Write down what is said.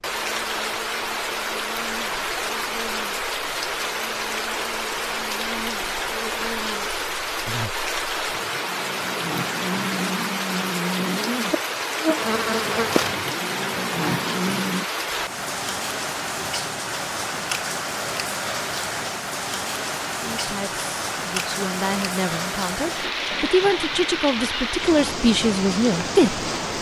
Which you and I had never encountered, but even to Chichikov this particular species was new.